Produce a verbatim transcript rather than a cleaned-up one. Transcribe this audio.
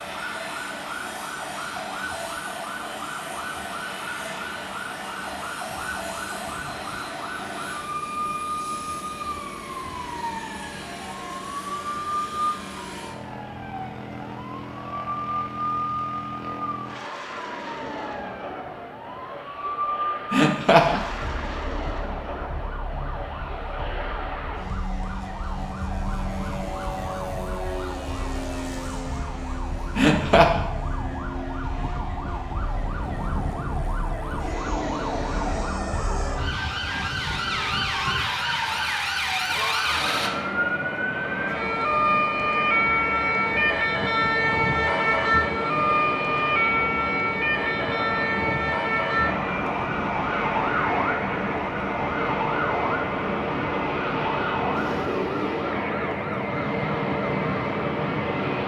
(no speech)